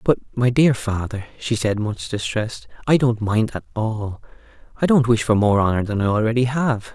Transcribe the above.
"But, my dear father," she said, much distressed, "I don't mind at all. I don't wish for more honour than I already have.